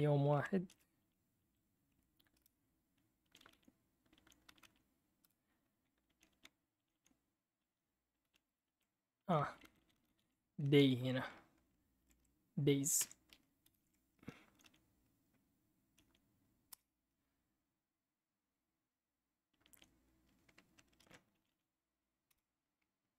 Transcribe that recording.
يوم واحد. day هنا days.